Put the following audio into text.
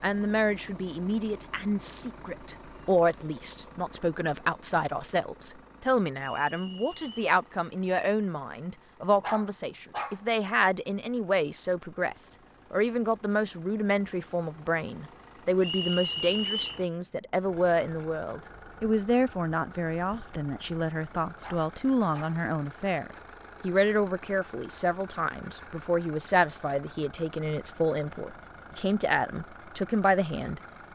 and the marriage should be immediate and secret, or at least not spoken of outside ourselves. Tell me now, Adam, what is the outcome in your own mind of our conversation, if they had in any way so progressed, or even got the most rudimentary form of brain? They would be the most dangerous things that ever were in the world. It was therefore not very often that she let her thoughts dwell too long on her own affairs. He read it over carefully several times before he was satisfied that he had taken in its full import. He came to Adam, took him by the hand,